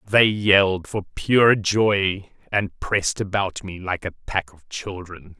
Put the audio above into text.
They yelled for pure joy and pressed about me like a pack of children.